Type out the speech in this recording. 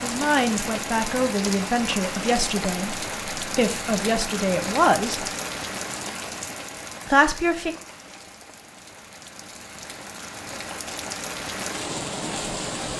Her mind went back over the adventure of yesterday, if of yesterday it was. Clasp your feet.